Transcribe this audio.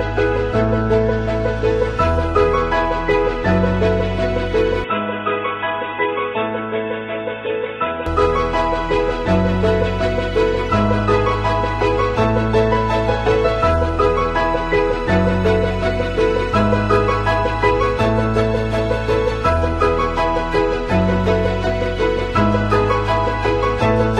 (no speech)